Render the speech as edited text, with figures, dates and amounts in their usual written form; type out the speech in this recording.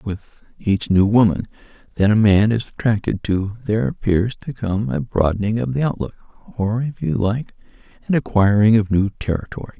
with each new woman, then a man is attracted to, there appears to come a broadening of the outlook, or, if you like, an acquiring of new territory.